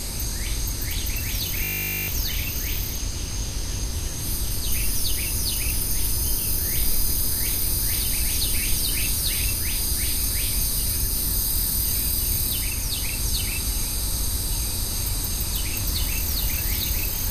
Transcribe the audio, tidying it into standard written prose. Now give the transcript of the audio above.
(no speech)